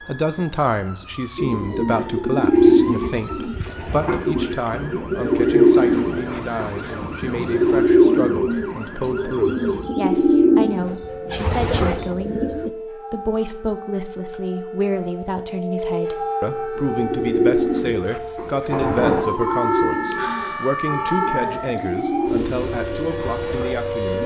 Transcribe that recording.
A dozen times she seemed about to collapse in a faint, but each time, on catching sight of Phoebe's eyes, she made a fresh struggle and pulled through. "Yes, I know. She said she was going." The boy spoke listlessly, wearily, without turning his head. Proving to be the best sailor, got in advance of her consorts, working 2 kedge anchors until at 2 o'clock in the afternoon